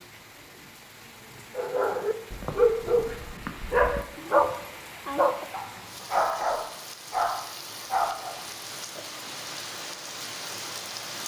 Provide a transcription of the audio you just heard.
(no speech)